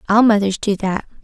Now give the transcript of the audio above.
All mothers do that.